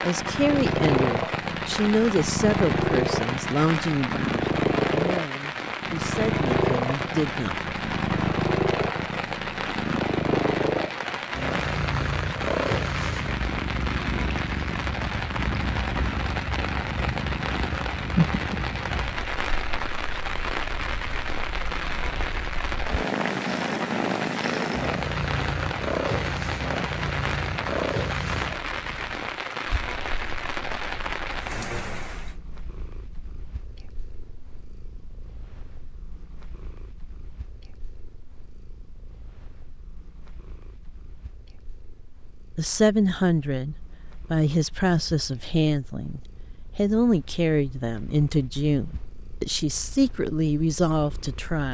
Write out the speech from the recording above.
As Carrie entered, she noticed several persons lounging about, one who suddenly came did not. The 700, by his process of handling, had only carried them into June. She secretly resolved to try